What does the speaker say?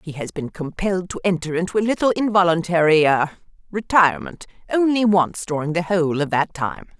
He has been compelled to enter into a little involuntary, retirement, only once during the whole of that time.